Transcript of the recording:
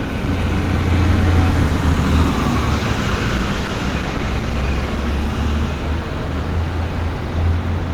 (no speech)